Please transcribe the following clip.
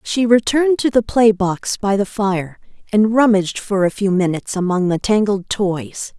She returned to the play box by the fire and rummaged for a few minutes among the tangled toys.